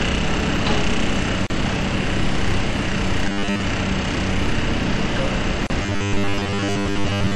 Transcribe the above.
(no speech)